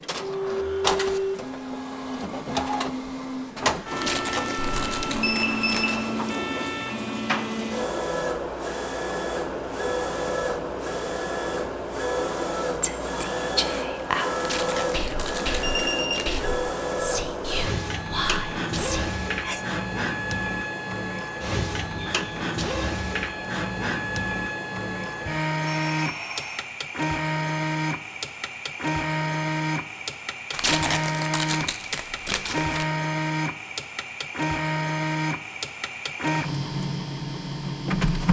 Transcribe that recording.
(no speech)